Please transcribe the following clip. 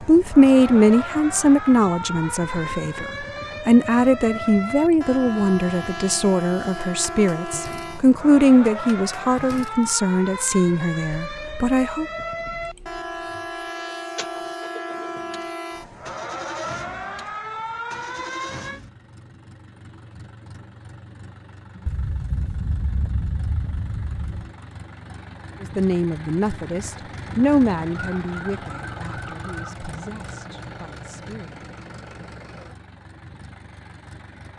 Booth made many handsome acknowledgments of her favor, and added that he very little wondered at the disorder of her spirits, concluding that he was heartily concerned at seeing her there. But I hope... is the name of the Methodist. No man can be wicked after he is possessed by the Spirit.